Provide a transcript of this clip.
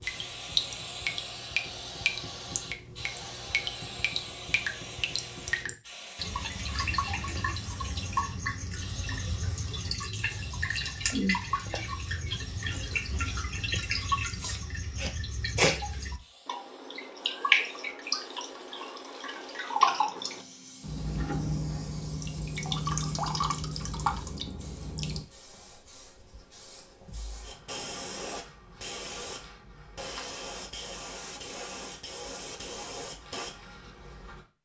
(no speech)